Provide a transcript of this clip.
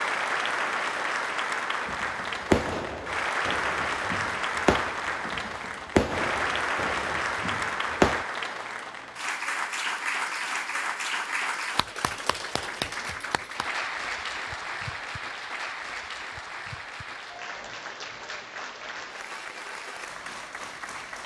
(no speech)